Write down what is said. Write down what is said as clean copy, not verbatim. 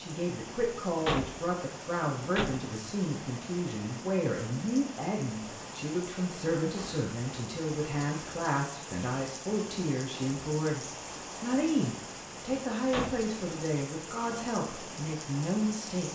She gave the quick call which brought the crowd first into the scene of confusion, where, in mute agony, she looked from servant to servant, until, with hands clasped and eyes full of tears, she implored, "Marie, take the higher place for the day. With God's help, make no mistake."